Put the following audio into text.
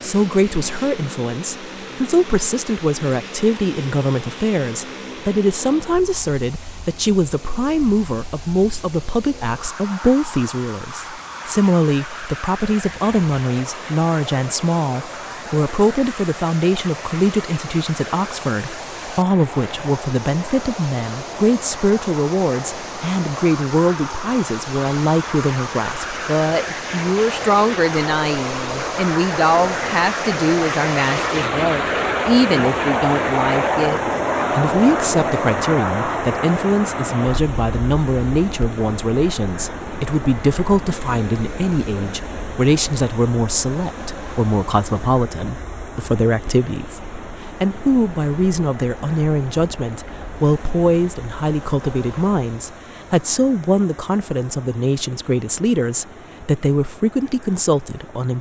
So great was her influence, and so persistent was her activity in government affairs, that it is sometimes asserted that she was the prime mover of most of the public acts of both these rulers. Similarly, the properties of other nunneries, large and small, were appropriated for the foundation of collegiate institutions at Oxford, all of which were for the benefit of men. Great spiritual rewards and great worldly prizes were alike within her grasp. But you're stronger than I am, and we dogs have to do as our masters will, even if we don't like it. And if we accept the criterion that influence is measured by the number and nature of one's relations, it would be difficult to find in any age relations that were more select or more cosmopolitan for their activities, and who, by reason of their unerring judgment, well-poised and highly cultivated minds, had so won the confidence of the nation's greatest leaders that they were frequently consulted on